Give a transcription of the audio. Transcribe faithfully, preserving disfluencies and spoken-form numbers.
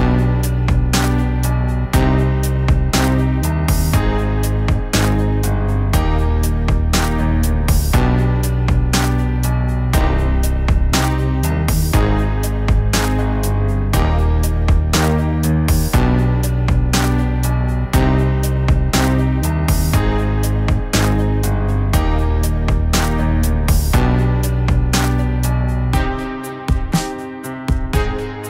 (no speech)